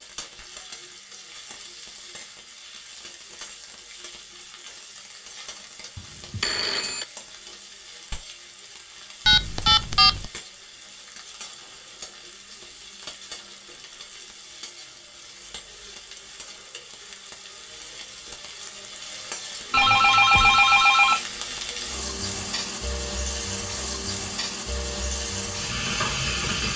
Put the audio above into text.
(no speech)